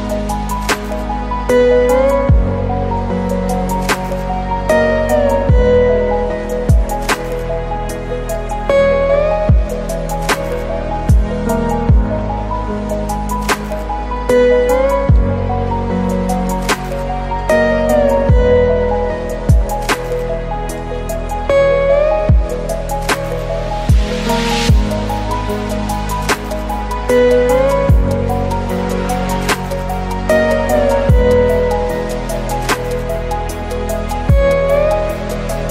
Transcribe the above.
(no speech)